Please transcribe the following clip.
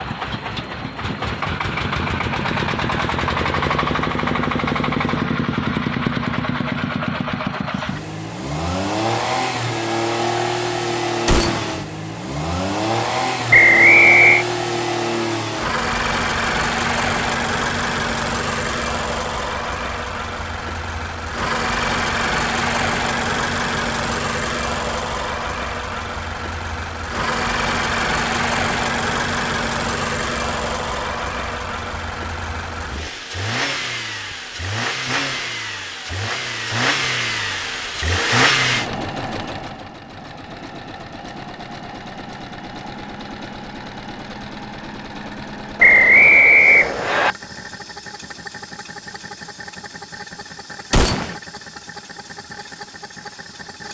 (no speech)